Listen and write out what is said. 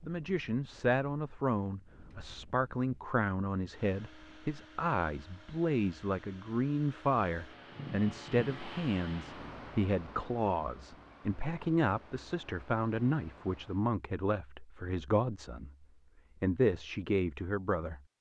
The magician sat on a throne, a sparkling crown on his head. His eyes blazed like a green fire, and instead of hands, he had claws. In packing up, the sister found a knife which the monk had left for his godson, and this she gave to her brother.